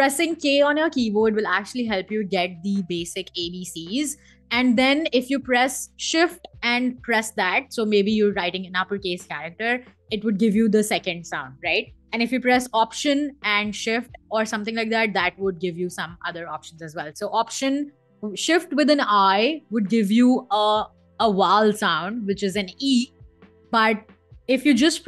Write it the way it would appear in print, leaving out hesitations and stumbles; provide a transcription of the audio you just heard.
Pressing K on your keyboard will actually help you get the basic ABCs. And then if you press Shift and press that, so maybe you're writing an uppercase character, it would give you the second sound, right? And if you press Option and Shift or something like that, that would give you some other options as well. So Option, Shift with an I would give you a vowel sound, which is an E. But if you just